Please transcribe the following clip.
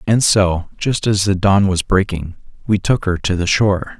And so, just as the dawn was breaking, we took her to the shore.